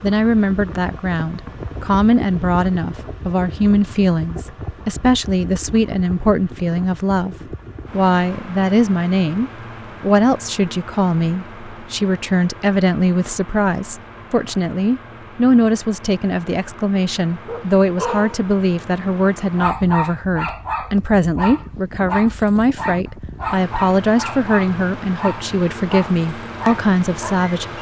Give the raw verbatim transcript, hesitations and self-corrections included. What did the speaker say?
Then I remembered that ground, common and broad enough, of our human feelings, especially the sweet and important feeling of love. Why, that is my name. What else should you call me? She returned, evidently with surprise. Fortunately, no notice was taken of the exclamation, though it was hard to believe that her words had not been overheard. And presently, recovering from my fright, I apologized for hurting her and hoped she would forgive me. All kinds of savage